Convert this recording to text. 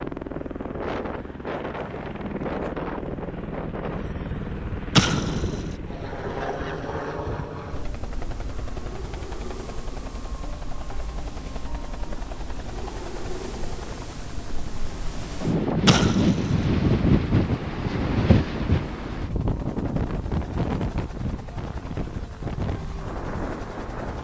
(no speech)